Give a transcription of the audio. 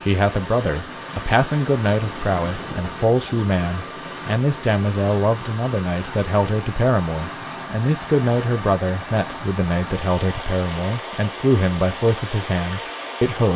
He hath a brother, a passing good knight of prowess, and a full true man. And this damosel loved another knight that held her to paramour. And this good knight her brother met with the knight that held her to paramour, and slew him by force of his hands.